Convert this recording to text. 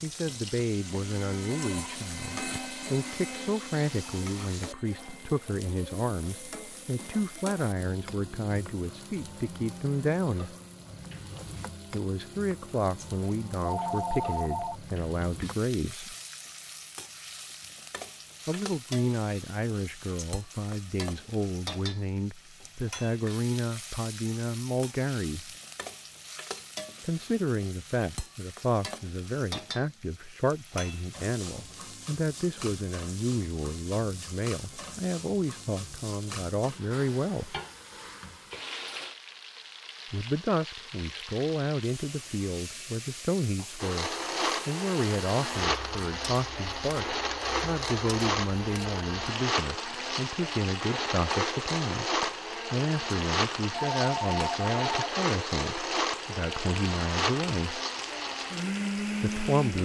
He said the babe was an unruly child, and kicked so frantically when the priest took her in his arms that 2 flatirons were tied to its feet to keep them down. It was 3 o'clock when we donks were picketed and allowed to graze. A little green-eyed Irish girl, 5 days old, was named Pythagorina Podina Mulgari. Considering the fact that a fox is a very active, sharp-biting animal, and that this was an unusually large male, I have always thought Tom got off very well. With the dusk, we stole out into the field where the stone heaps were, and where we had often heard foxes bark. Todd devoted Monday morning to business, and took in a good stock of supplies, and afterwards we set out on the trail to Florissant, about 20 miles away. The Twomby